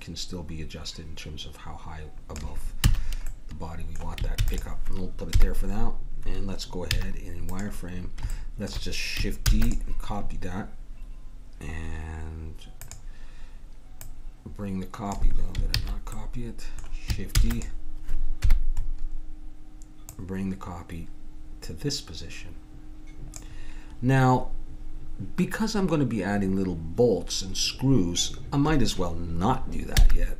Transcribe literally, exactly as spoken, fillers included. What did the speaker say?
can still be adjusted in terms of how high above the body we want that pickup. And we'll put it there for now. And let's go ahead and in wireframe, let's just shift D and copy that and bring the copy. No, did I not copy it? Shift D, bring the copy to this position. Now, because I'm going to be adding little bolts and screws, I might as well not do that yet.